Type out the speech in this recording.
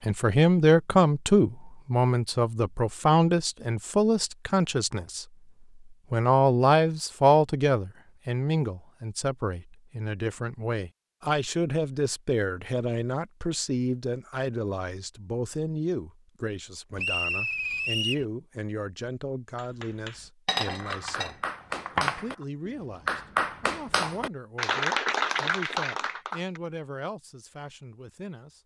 And for him there come, too, moments of the profoundest and fullest consciousness, when all lives fall together and mingle and separate in a different way. I should have despaired had I not perceived and idolized both in you, gracious Madonna, and you and your gentle godliness in myself. Completely realized. I often wonder over it, every thought, and whatever else is fashioned within us,